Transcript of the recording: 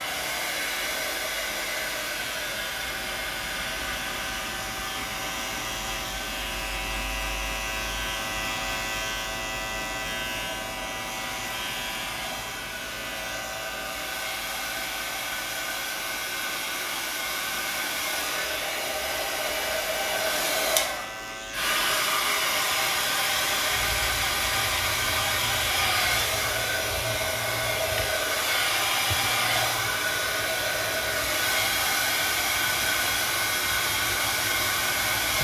(no speech)